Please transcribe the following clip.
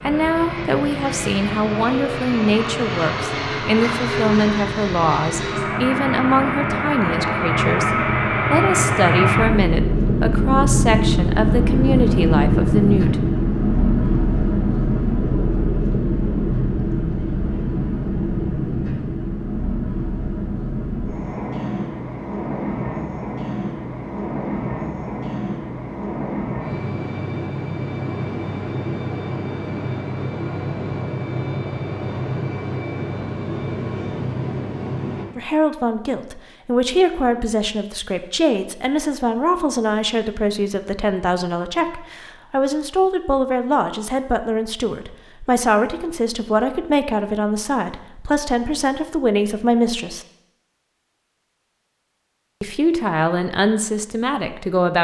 And now that we have seen how wonderfully nature works in the fulfillment of her laws, even among her tiniest creatures, let us study for a minute a cross-section of the community life of the newt. Harold von Gilt, in which he acquired possession of the scraped jades, and Mrs. Van Raffles and I shared the proceeds of the $10,000 check, I was installed at Bolivar Lodge as head butler and steward, my salary to consist of what I could make out of it on the side, plus 10% of the winnings of my mistress. Futile and unsystematic to go about